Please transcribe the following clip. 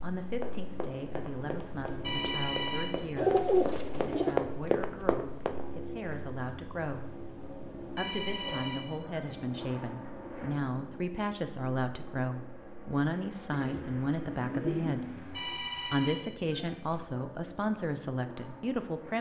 On the 15th day of the 11th month of the child's 3rd year, be the child boy or girl, its hair is allowed to grow. Up to this time, the whole head has been shaven. Now, 3 patches are allowed to grow, 1 on each side and 1 at the back of the head. On this occasion, also, a sponsor is selected. Beautiful